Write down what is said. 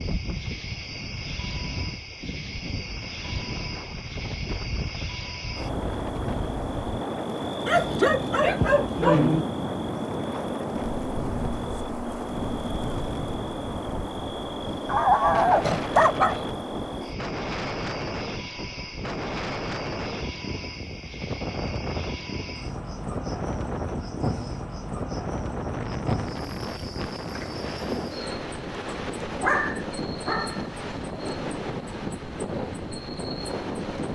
(no speech)